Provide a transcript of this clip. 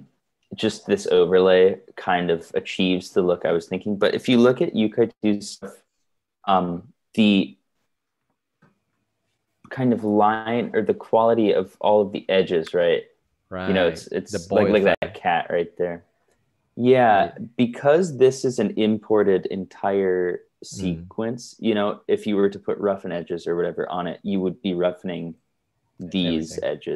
just this overlay kind of achieves the look I was thinking. But if you look at Yukai2's stuff, the kind of line or the quality of all of the edges, right? Right. You know, it's like that cat right there. Yeah, because this is an imported entire sequence, you know, if you were to put roughen edges or whatever on it, you would be roughening these edges.